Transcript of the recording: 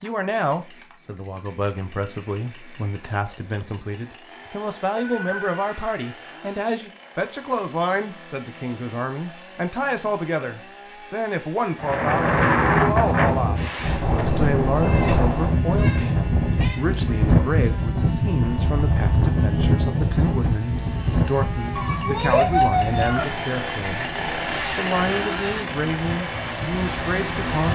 "You are now," said the Woggle-Bug impressively, when the task had been completed, "the most valuable member of our party, and as you—" "Fetch a clothesline," said the king to his army, "and tie us all together. Then if one falls off, we will all fall off." Close to a large silver oil can, richly engraved with scenes from the past adventures of the Tin Woodman, Dorothy, the Cowardly Lion, and the Scarecrow, the lines of the engraving being traced upon